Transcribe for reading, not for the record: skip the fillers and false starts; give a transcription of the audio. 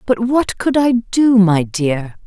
But what could I do, my dear?